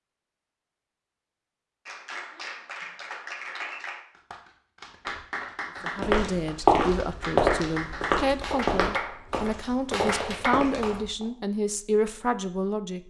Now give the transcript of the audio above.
For having dared to give utterance to them. Ted Hopper, on account of his profound erudition and his irrefragable logic,